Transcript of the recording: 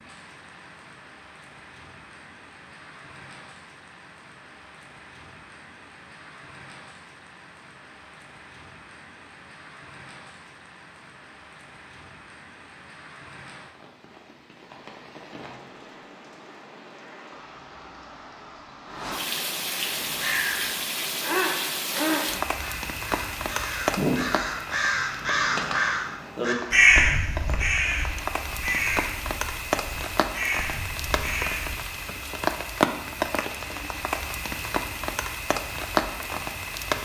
(no speech)